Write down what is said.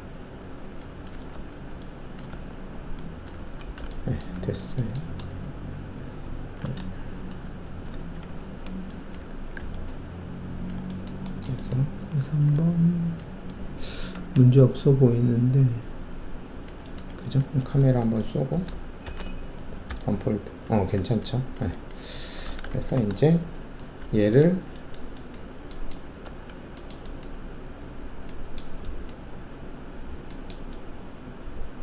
네, 됐어요. 그래서 3번 문제 없어 보이는데, 그죠? 카메라 한번 쏘고 언폴드, 괜찮죠? 네. 그래서 이제 얘를